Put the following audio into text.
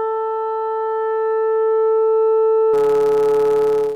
(no speech)